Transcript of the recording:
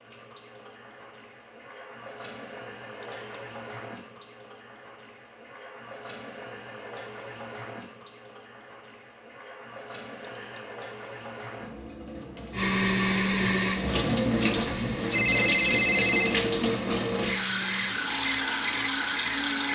(no speech)